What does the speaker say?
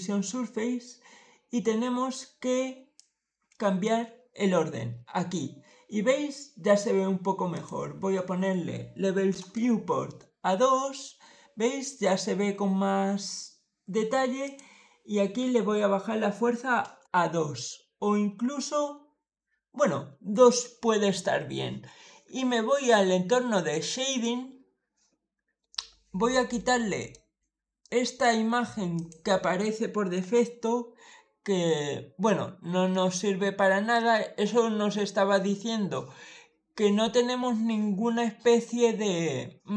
Surface y tenemos que cambiar el orden aquí. Y veis, ya se ve un poco mejor. Voy a ponerle Levels Viewport a 2. ¿Veis? Ya se ve con más detalle. Y aquí le voy a bajar la fuerza a 2. O incluso, bueno, 2 puede estar bien. Y me voy al entorno de Shading. Voy a quitarle esta imagen que aparece por defecto, que, bueno, no nos sirve para nada. Eso nos estaba diciendo que no tenemos ninguna especie de